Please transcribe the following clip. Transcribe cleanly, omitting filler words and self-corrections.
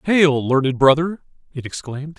"Hail, learned brother!" it exclaimed.